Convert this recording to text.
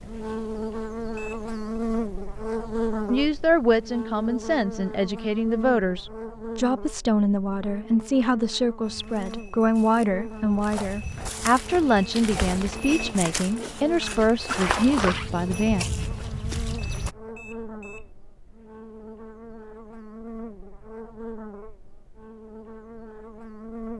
Use their wits and common sense in educating the voters. Drop a stone in the water and see how the circles spread, growing wider and wider. After luncheon began the speech-making, interspersed with music by the band.